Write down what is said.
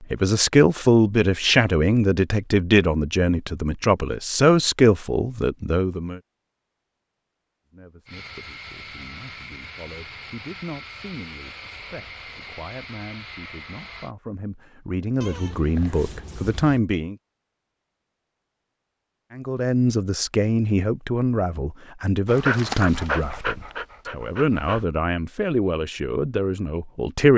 It was a skillful bit of shadowing the detective did on the journey to the metropolis, so skillful that though the nervousness that he thought he might have been followed, he did not seemingly suspect the quiet man seated not far from him, reading a little green book. For the time being, tangled ends of the skein he hoped to unravel, and devoted his time to grafting. However, now that I am fairly well assured there is no ulterior